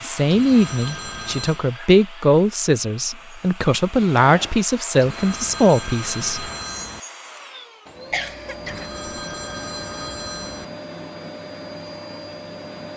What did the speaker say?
The same evening she took her big gold scissors and cut up a large piece of silk into small pieces.